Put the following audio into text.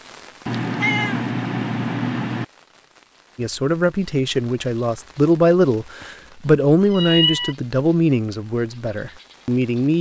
A sort of reputation which I lost little by little, but only when I understood the double meanings of words better. Meeting me